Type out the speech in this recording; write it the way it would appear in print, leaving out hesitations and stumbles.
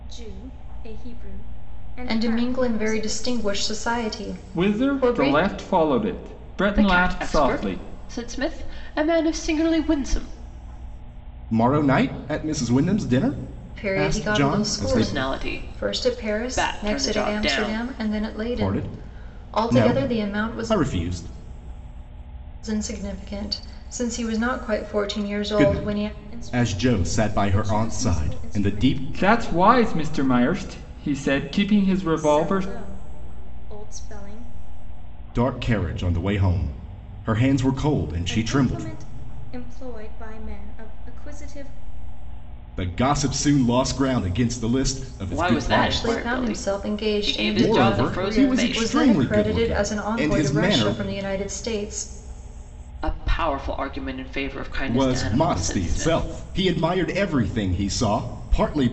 Jew, a Hebrew, and to mingle in very distinguished society. Whither the left followed it. Breton laughed softly. Said Smith, a man of singularly winsome. Tomorrow night at Mrs. Wyndham's dinner? Period. He got John, a low score. Personality. First at Paris, next at Amsterdam, and then at Leyden. Parted? Altogether, the amount was... I refused. ...insignificant, since he was not quite 14 years old when he... As Jo sat by her aunt's side, in the deep... That's wise, Mr. Meyerst, he said, keeping his revolver... Old spelling. Dark carriage on the way home. Her hands were cold, and she trembled. Employed by men of acquisitive... The gossip soon lost ground against the list of his good friends. Ashley found himself engaged in a job of he was extremely credited as an envoy to Russia from the United States. A powerful argument in favor of kindness to animals. Was modesty itself. He admired everything he saw, partly